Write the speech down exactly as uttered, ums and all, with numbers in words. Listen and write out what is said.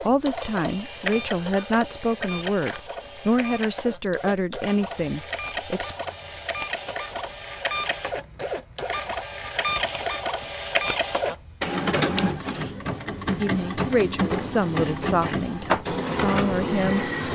All this time, Rachel had not spoken a word, nor had her sister uttered anything. Exp Evening to Rachel with some little softening touch. Oh, or him.